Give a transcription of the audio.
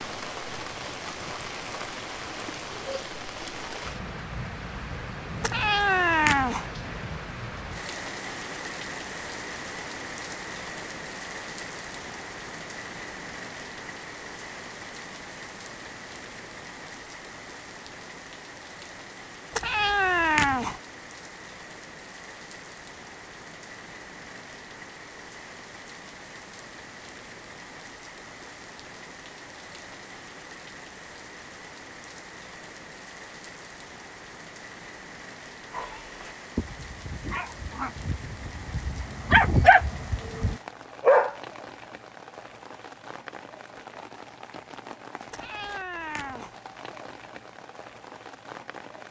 (no speech)